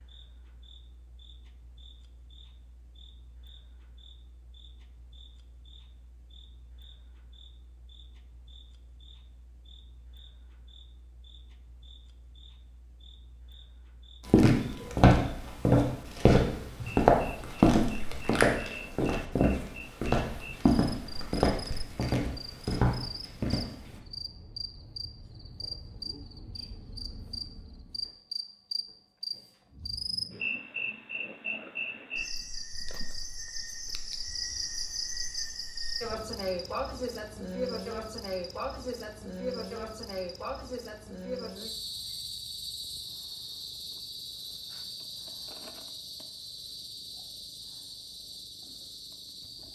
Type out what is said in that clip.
(no speech)